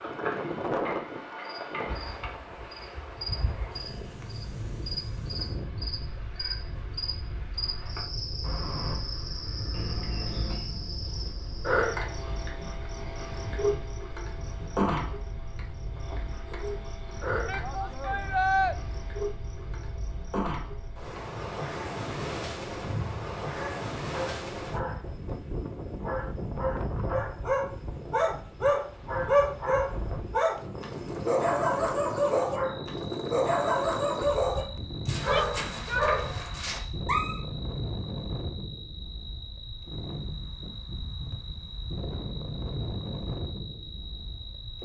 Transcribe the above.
(no speech)